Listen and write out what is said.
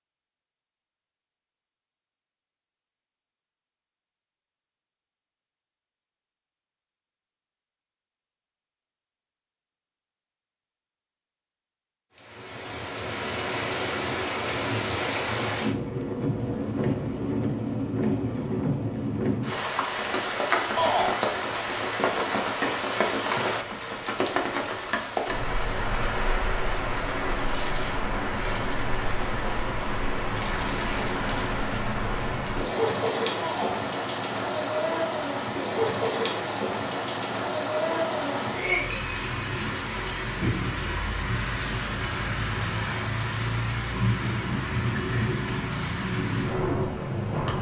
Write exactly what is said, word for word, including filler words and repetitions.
(no speech)